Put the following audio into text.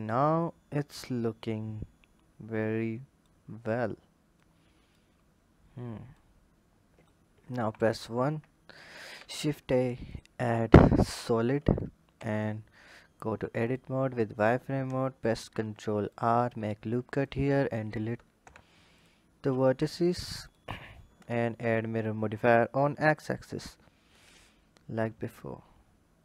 Now it's looking very well. Now press 1, Shift A, add solid, and go to edit mode with wireframe mode. Press Ctrl R, make loop cut here and delete the vertices and add mirror modifier on x-axis like before.